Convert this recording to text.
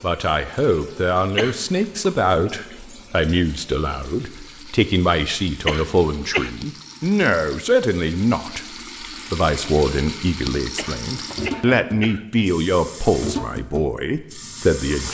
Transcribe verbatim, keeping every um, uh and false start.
But I hope there are no snakes about, I mused aloud, taking my seat on a fallen tree. No, certainly not, the Vice Warden eagerly exclaimed. Let me feel your pulse, my boy, said the